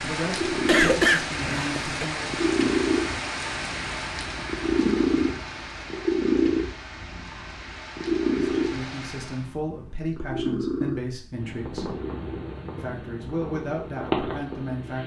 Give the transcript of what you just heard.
System full of petty passions and base intrigues. Factories will without doubt prevent the manufacture